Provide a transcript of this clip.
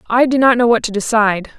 I do not know what to decide.